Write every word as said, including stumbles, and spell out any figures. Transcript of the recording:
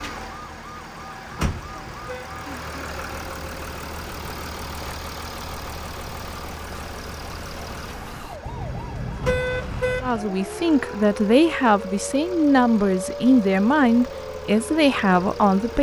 As we think that they have the same numbers in their mind as they have on the paper.